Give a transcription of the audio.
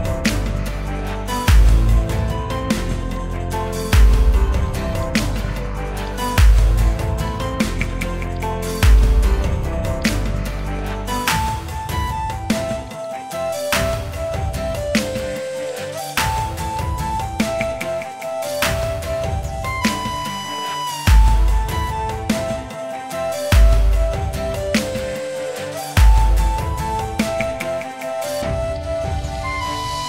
(no speech)